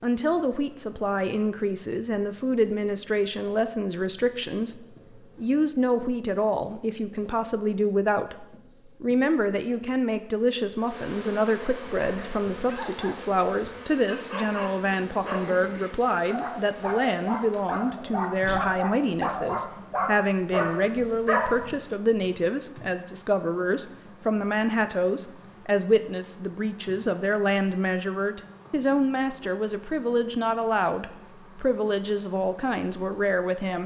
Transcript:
Until the wheat supply increases and the Food Administration lessens restrictions, use no wheat at all if you can possibly do without. Remember that you can make delicious muffins and other quick breads from the substitute flours. To this, General Van Poffenburgh replied that the land belonged to their High Mightinesses, having been regularly purchased of the natives, as discoverers, from the Manhattoes, as witness the breaches of their land measurer. His own master was a privilege not allowed. Privileges of all kinds were rare with him.